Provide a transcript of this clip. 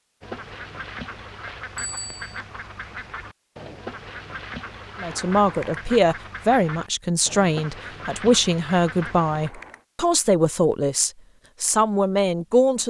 Ned and Margaret appear very much constrained at wishing her goodbye. Because they were thoughtless. Some were men gaunt